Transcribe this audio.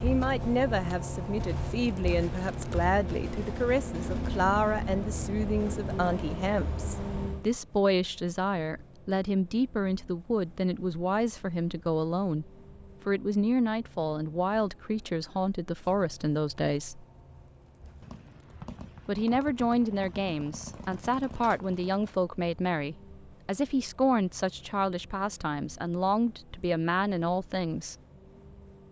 He might never have submitted feebly and perhaps gladly to the caresses of Clara and the soothings of Auntie Hamps. This boyish desire led him deeper into the wood than it was wise for him to go alone, for it was near nightfall and wild creatures haunted the forest in those days. But he never joined in their games, and sat apart when the young folk made merry, as if he scorned such childish pastimes and longed to be a man in all things.